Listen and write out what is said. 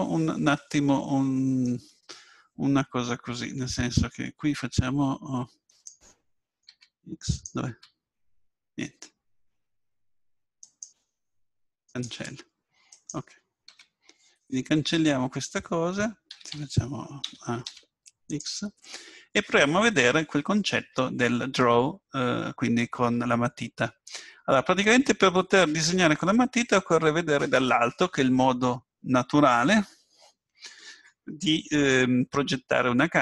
un attimo una cosa così, nel senso che qui facciamo x, dov'è? Niente. Cancello. Ok. Quindi cancelliamo questa cosa, facciamo x e proviamo a vedere quel concetto del draw, quindi con la matita. Allora, praticamente per poter disegnare con la matita occorre vedere dall'alto, che è il modo naturale di progettare una